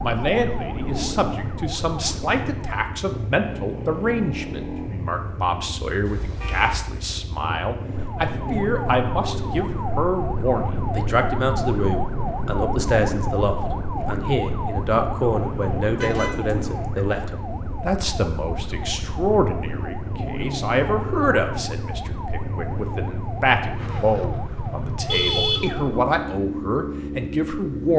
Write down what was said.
My landlady is subject to some slight attacks of mental derangement, remarked Bob Sawyer with a ghastly smile. I fear I must give her warning. They dragged him out of the room and up the stairs into the loft, and here, in a dark corner where no daylight could enter, they left him. That's the most extraordinary case I ever heard of, said Mr. Pickwick with an emphatic blow on the table. Pay her what I owe her and give her warning.